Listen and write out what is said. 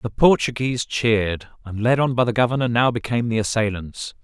The Portuguese cheered, and led on by the governor now became the assailants.